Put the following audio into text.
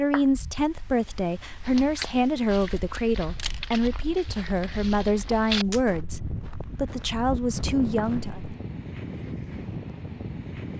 Irene's 10th birthday, her nurse handed her over the cradle and repeated to her her mother's dying words, but the child was too young to understand.